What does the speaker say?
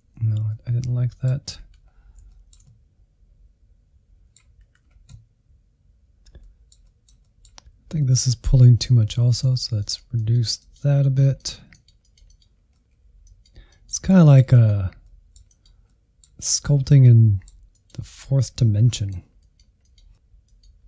No, I didn't like that. I think this is pulling too much also, so let's reduce that a bit. It's kind of like sculpting in the 4th dimension.